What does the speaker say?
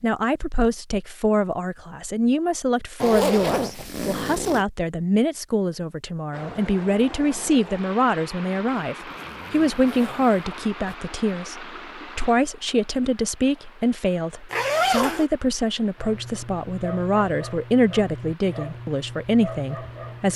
Now I propose to take 4 of our class, and you must select 4 of yours. We'll hustle out there the minute school is over tomorrow and be ready to receive the marauders when they arrive. He was winking hard to keep back the tears. Twice she attempted to speak and failed. Softly the procession approached the spot where their marauders were energetically digging, foolish for anything, as